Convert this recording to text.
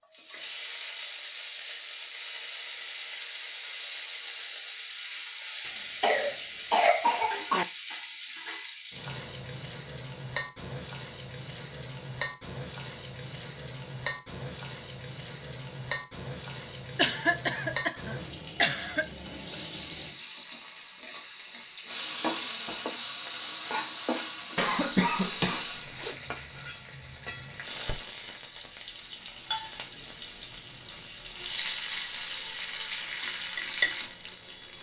(no speech)